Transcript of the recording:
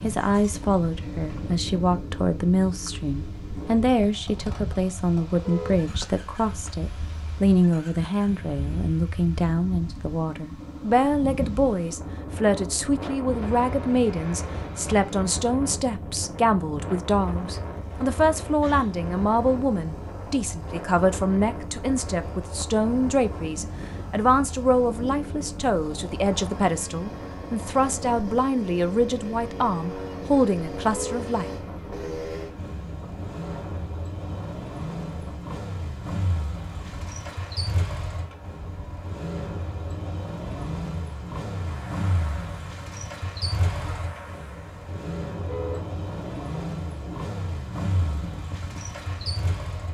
His eyes followed her as she walked toward the mill stream, and there she took her place on the wooden bridge that crossed it, leaning over the handrail and looking down into the water. Bare-legged boys flirted sweetly with ragged maidens, slept on stone steps, gambled with dogs. On the first-floor landing, a marble woman, decently covered from neck to instep with stone draperies, advanced a row of lifeless toes to the edge of the pedestal, and thrust out blindly a rigid white arm holding a cluster of light.